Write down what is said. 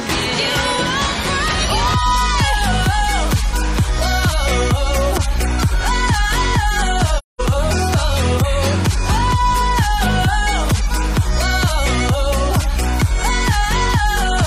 (no speech)